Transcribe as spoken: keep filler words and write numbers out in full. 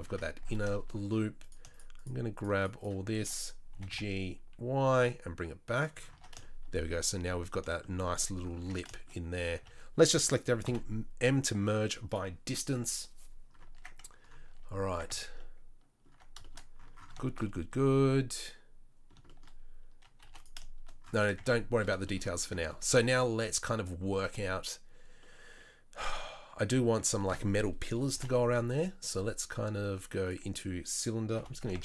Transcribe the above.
I've got that inner loop. I'm going to grab all this G, Y and bring it back. There we go. So now we've got that nice little lip in there. Let's just select everything. M to merge by distance. All right. Good, good, good, good. No, don't worry about the details for now. So now let's kind of work out. I do want some like metal pillars to go around there. So let's kind of go into cylinder. I'm just going to